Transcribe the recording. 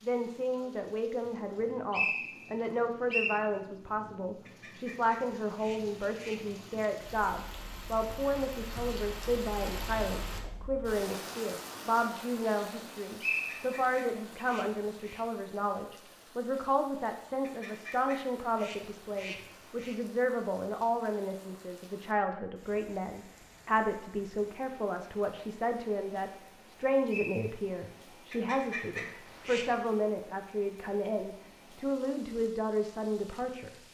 Then, seeing that Wakem had ridden off, and that no further violence was possible, she slackened her hold and burst into hysteric sobs, while poor Mrs. Tulliver stood by in silence, quivering with fear. Bob's juvenile history, so far as it had come under Mr. Tulliver's knowledge, was recalled with that sense of astonishing promise it displayed, which is observable in all reminiscences of the childhood of great men, habit to be so careful as to what she said to him that, strange as it may appear, she hesitated, for several minutes after he had come in, to allude to his daughter's sudden departure.